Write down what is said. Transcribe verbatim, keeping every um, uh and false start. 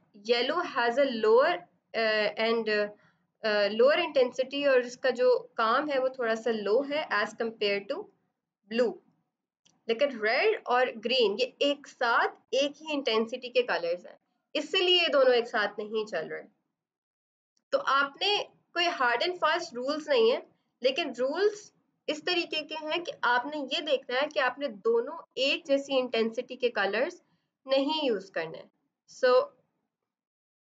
Yellow has a lower and lower intensity, और इसका जो काम है वो थोड़ा सा लो है एज कंपेयर टू ब्लू। लेकिन रेड और ग्रीन ये एक साथ एक ही इंटेंसिटी के कलर्स हैं, इसलिए दोनों एक साथ नहीं चल रहे। तो आपने कोई हार्ड एंड फास्ट रूल्स नहीं है, लेकिन रूल्स इस तरीके के हैं कि आपने ये देखना है कि आपने दोनों एक जैसी इंटेंसिटी के कलर्स नहीं यूज करने। सो